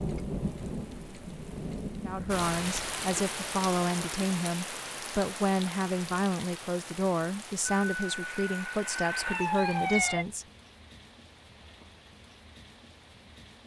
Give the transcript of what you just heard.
out her arms, as if to follow and detain him, but when, having violently closed the door, the sound of his retreating footsteps could be heard in the distance,